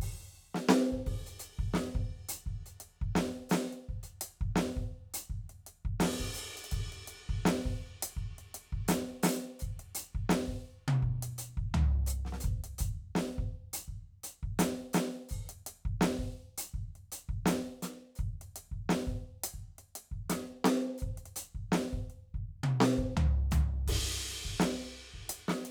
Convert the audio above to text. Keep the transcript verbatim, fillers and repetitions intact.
(no speech)